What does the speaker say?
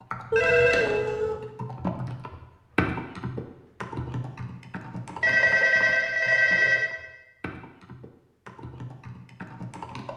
(no speech)